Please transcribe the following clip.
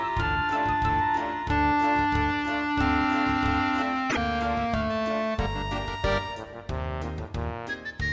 (no speech)